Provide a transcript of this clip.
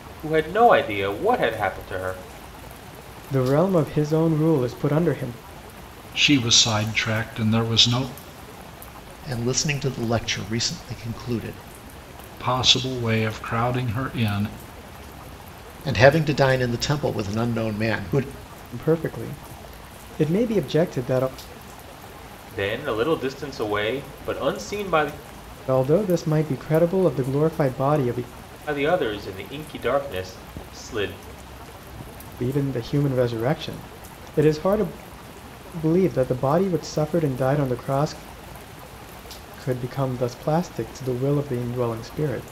who had no idea what had happened to her. The realm of his own rule is put under him. She was sidetracked and there was no... And listening to the lecture recently concluded. Possible way of crowding her in. And having to dine in the temple with an unknown man who'd... Perfectly. It may be objected that... Then, a little distance away, but unseen by the... Although this might be credible of the glorified body of the others in the inky darkness, slid. Even the human resurrection. It is hard to believe that the body which suffered and died on the cross could become thus plastic to the will of the indwelling spirit.